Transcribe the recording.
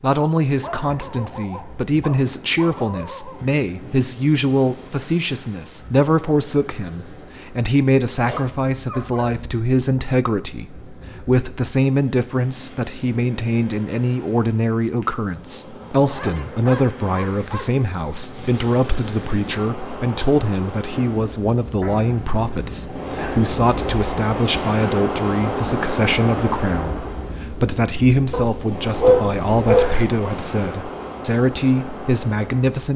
Not only his constancy, but even his cheerfulness, nay, his usual facetiousness, never forsook him, and he made a sacrifice of his life to his integrity, with the same indifference that he maintained in any ordinary occurrence. Elston, another friar of the same house, interrupted the preacher, and told him that he was one of the lying prophets, who sought to establish by adultery the succession of the crown, but that he himself would justify all that Cato had said. Sincerity, his magnificent